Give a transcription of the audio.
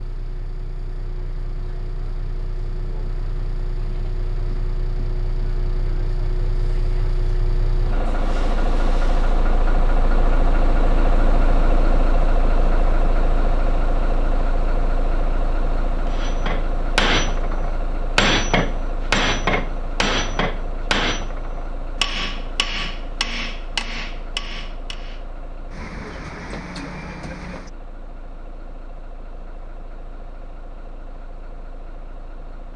(no speech)